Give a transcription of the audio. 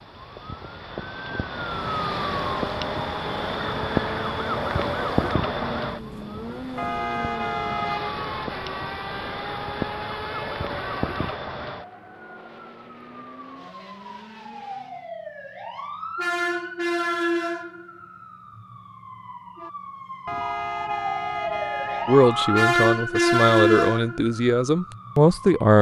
World, she went on with a smile at her own enthusiasm. Mostly art.